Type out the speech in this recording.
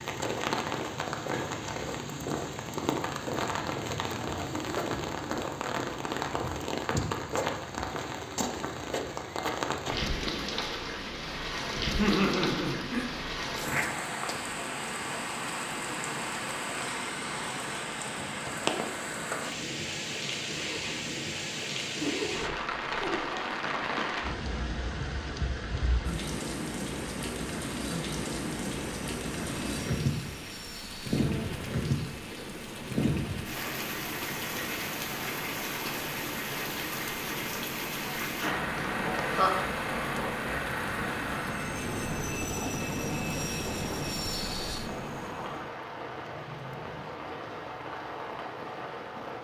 (no speech)